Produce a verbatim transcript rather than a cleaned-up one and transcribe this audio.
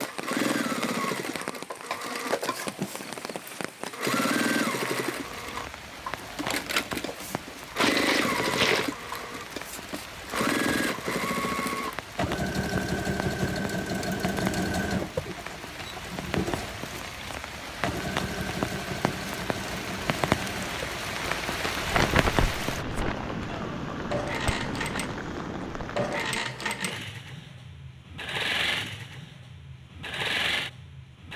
(no speech)